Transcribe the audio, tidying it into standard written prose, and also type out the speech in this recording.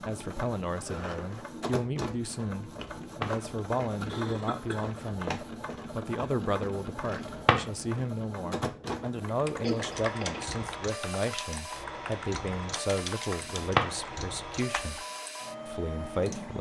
As for Pelennor, said Merlin, he will meet with you soon. And as for Volund, he will not be long from you. But the other brother will depart. We shall see him no more. Under no English government since the Reformation had there been so little religious persecution, fully and faithfully.